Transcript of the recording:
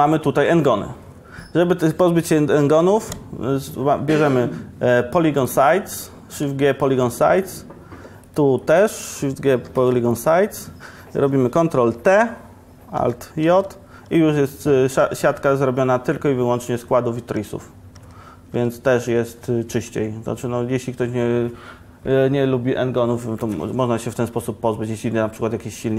Mamy tutaj engony. Żeby pozbyć się engonów, bierzemy Polygon Sides, Shift-G Polygon Sides, tu też Shift-G Polygon Sides, robimy Ctrl-T, Alt-J i już jest siatka zrobiona tylko i wyłącznie z kładów i trisów, więc też jest czyściej. Znaczy, no, jeśli ktoś nie lubi engonów, to można się w ten sposób pozbyć, jeśli na przykład jakieś silniki